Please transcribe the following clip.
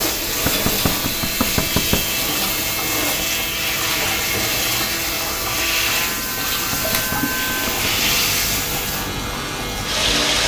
(no speech)